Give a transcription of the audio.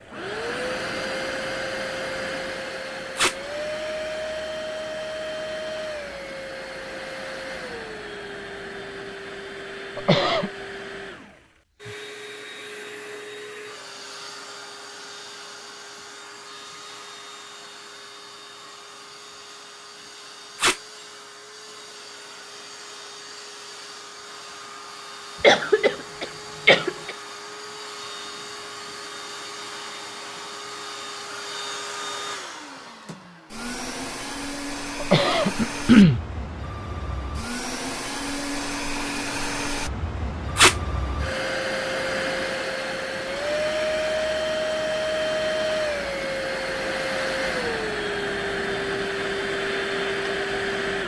(no speech)